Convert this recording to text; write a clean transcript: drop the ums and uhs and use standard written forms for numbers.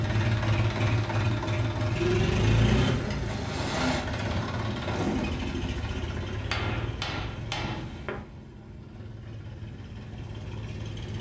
(no speech)